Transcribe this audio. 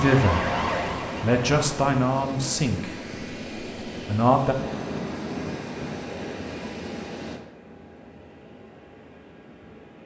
Thither let just thine arm sink, and art thou